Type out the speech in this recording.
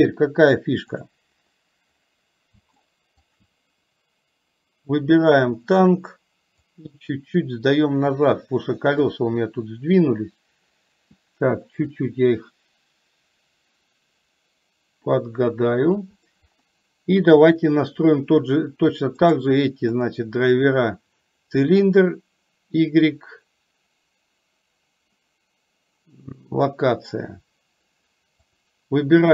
Какая фишка? Выбираем танк и чуть-чуть сдаем назад, потому что колеса у меня тут сдвинулись. Так, чуть-чуть я их подгадаю. И давайте настроим точно так же эти, значит, драйвера. Цилиндр, Y, локация. Выбираем.